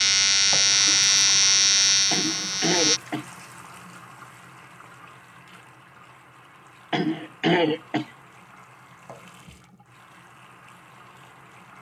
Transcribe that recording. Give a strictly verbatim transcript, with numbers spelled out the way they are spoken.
(no speech)